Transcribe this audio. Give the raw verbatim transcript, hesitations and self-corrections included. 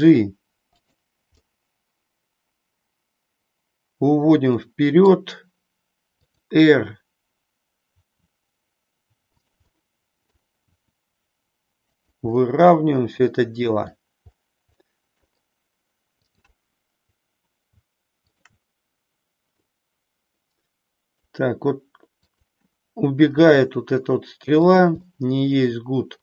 G уводим вперед, R выравниваем все это дело. Так, вот убегает вот эта вот стрела, не есть good.